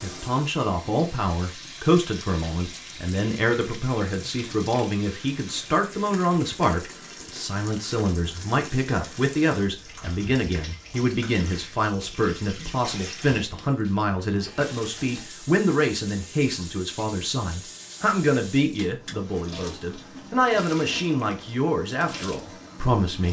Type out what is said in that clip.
If Tom shut off all power, coasted for a moment, and then ere the propeller had ceased revolving, if he could start the motor on the spark, the silent cylinders might pick up with the others and begin again. He would begin his final spurt, and if possible finish the 100 miles at his utmost speed, win the race, and then hasten to his father's side. "I'm gonna beat you," the bully boasted, "and I haven't a machine like yours after all." "Promise me